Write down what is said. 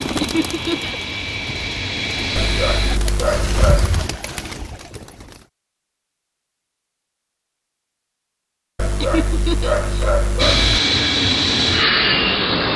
(no speech)